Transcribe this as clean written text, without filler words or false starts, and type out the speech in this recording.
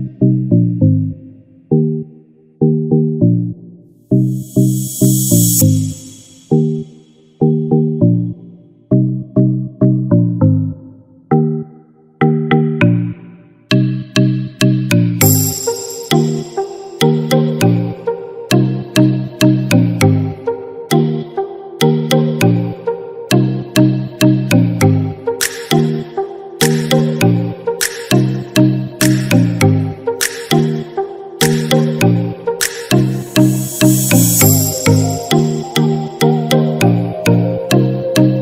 (no speech)